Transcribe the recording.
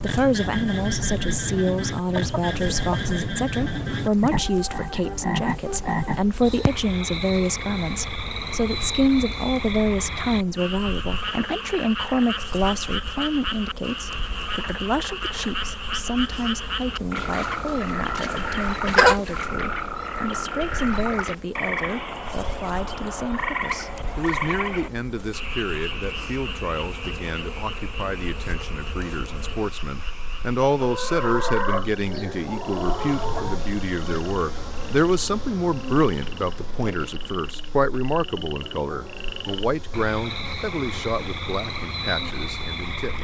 The furs of animals such as seals, otters, badgers, foxes, etc. were much used for capes and jackets, and for the edgings of various garments, so that skins of all the various kinds were valuable. An entry in Cormac's glossary plainly indicates that the blush of the cheeks was sometimes heightened by a pollen matter obtained from the alder tree, and the sprigs and berries of the elder were applied to the same purpose. It was nearing the end of this period that field trials began to occupy the attention of breeders and sportsmen, and although setters had been getting into equal repute for the beauty of their work, there was something more brilliant about the pointers at first, quite remarkable in color, a white ground heavily shot with black in patches and in tips.